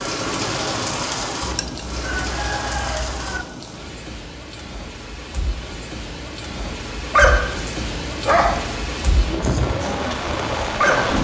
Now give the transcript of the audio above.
(no speech)